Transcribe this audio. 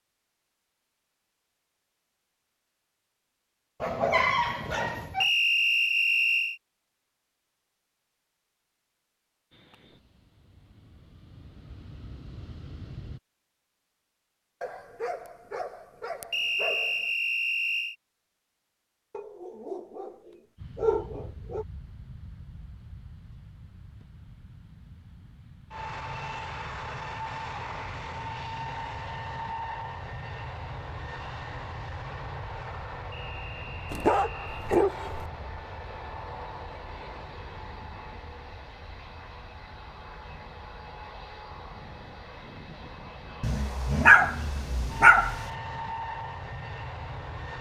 (no speech)